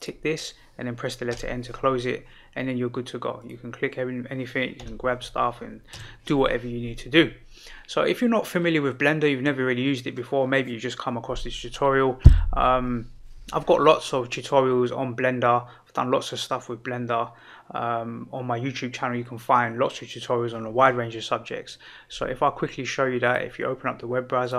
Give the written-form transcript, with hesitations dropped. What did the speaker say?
tick this and then press the letter N to close it, and then you're good to go. You can click anything, you can grab stuff and do whatever you need to do. So if you're not familiar with Blender, you've never really used it before, maybe you just come across this tutorial, I've got lots of tutorials on Blender. I've done lots of stuff with Blender. On my YouTube channel you can find lots of tutorials on a wide range of subjects. So if I quickly show you that, if you open up the web browser